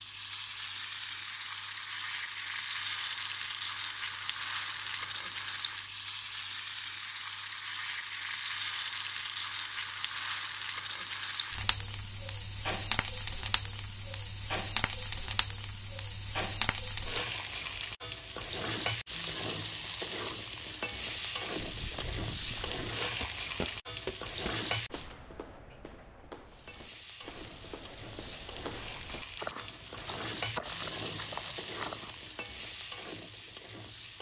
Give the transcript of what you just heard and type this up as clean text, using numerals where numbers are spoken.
(no speech)